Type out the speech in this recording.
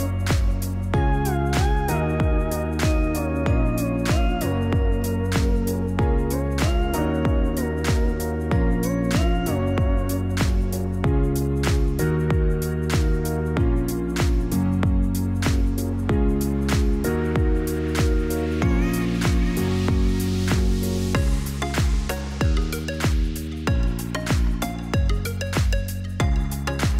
(no speech)